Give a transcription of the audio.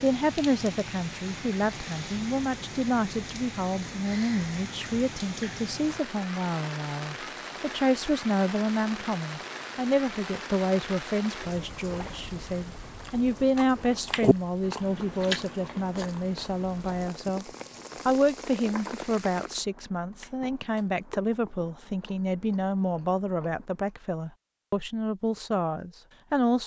The inhabitants of the country, who loved hunting, were much delighted to behold the manner in which we attempted to seize upon Wauwau. The chase was noble and uncommon. "I never forget the way to a friend's place, George," she said, "and you've been our best friend while these naughty boys have left mother and me so long by ourselves. I worked for him for about 6 months, and then came back to Liverpool, thinking there'd be no more bother about the blackfellow. Proportionable size, and all